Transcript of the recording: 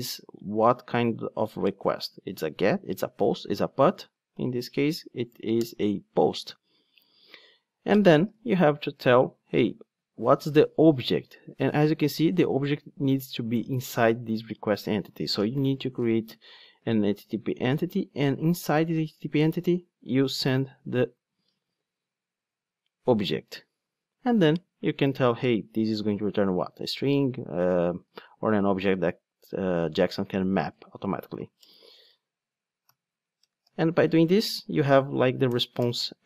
what kind of request? It's a GET, it's a POST, it's a PUT. In this case, it is a POST. And then you have to tell, hey, what's the object? And as you can see, the object needs to be inside this request entity. So you need to create an HTTP entity, and inside the HTTP entity, you send the object. And then you can tell, hey, this is going to return what? A string or an object that Jackson can map automatically. And by doing this, you have like the response